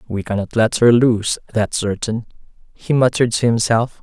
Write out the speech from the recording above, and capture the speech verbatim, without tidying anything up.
We cannot let her lose, that's certain," he muttered to himself.